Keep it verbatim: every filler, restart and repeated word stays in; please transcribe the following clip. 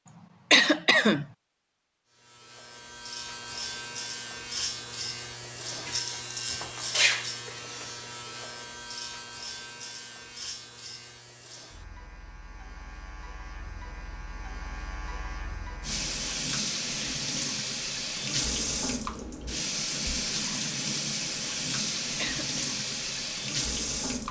(no speech)